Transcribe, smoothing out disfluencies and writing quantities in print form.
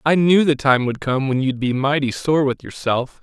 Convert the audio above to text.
I knew the time would come when you'd be mighty sore with yourself.